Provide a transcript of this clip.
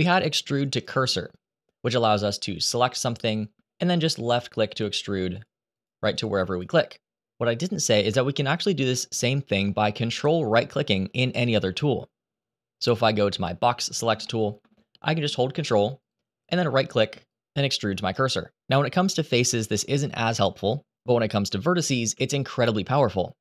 we had extrude to cursor, which allows us to select something and then just left click to extrude right to wherever we click. What I didn't say is that we can actually do this same thing by control right clicking in any other tool. So if I go to my box select tool, I can just hold control and then right click and extrude to my cursor. Now, when it comes to faces, this isn't as helpful, but when it comes to vertices, it's incredibly powerful.